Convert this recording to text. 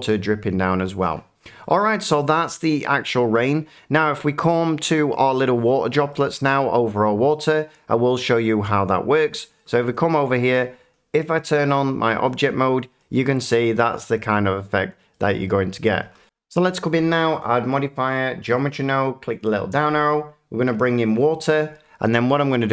dripping down as well. Alright, so that's the actual rain. Now if we come to our little water droplets now over our water, I will show you how that works. So if we come over here, if I turn on my object mode, you can see that's the kind of effect that you're going to get. So let's come in now, add modifier, geometry node, click the little down arrow. We're going to bring in water, and then what I'm going to do